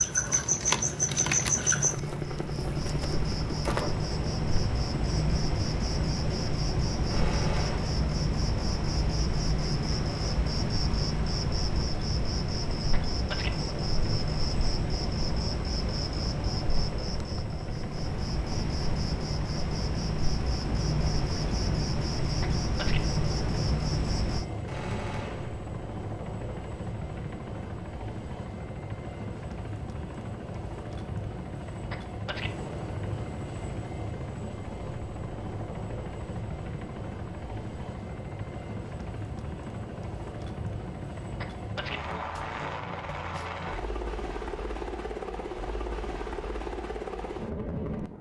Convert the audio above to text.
(no speech)